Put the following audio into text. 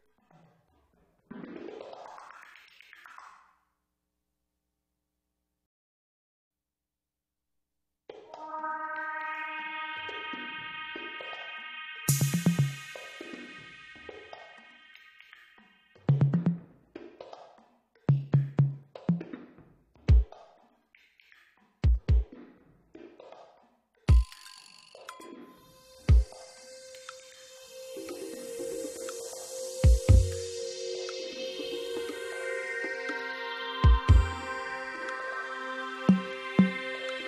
(no speech)